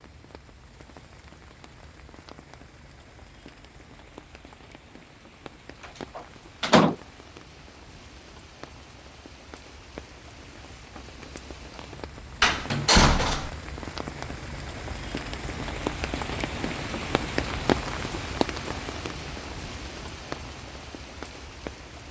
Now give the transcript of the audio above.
(no speech)